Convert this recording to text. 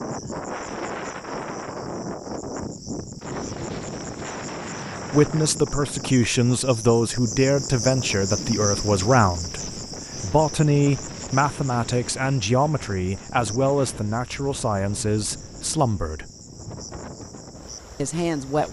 Witness the persecutions of those who dared to venture that the earth was round. Botany, mathematics, and geometry, as well as the natural sciences, slumbered. His hands wet